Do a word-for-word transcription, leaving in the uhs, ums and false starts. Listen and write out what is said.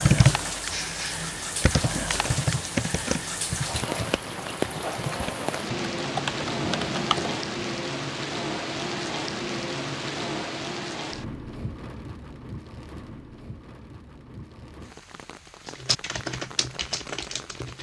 (no speech)